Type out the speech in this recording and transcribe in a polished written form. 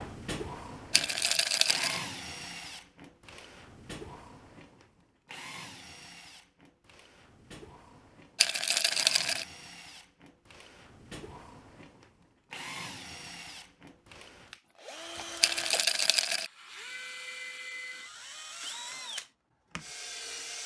(no speech)